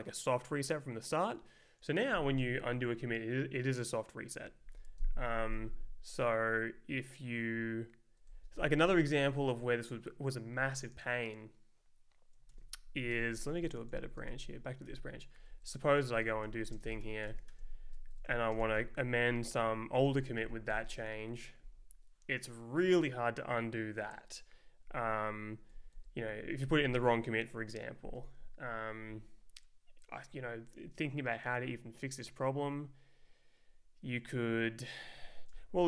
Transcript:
a soft reset from the start. So now when you undo a commit, it is a soft reset. So if you, like another example of where this was a massive pain is, let me get to a better branch here, back to this branch. Suppose I go and do something here and I want to amend some older commit with that change. It's really hard to undo that. You know, if you put it in the wrong commit, for example, you know, thinking about how to even fix this problem, you could, well,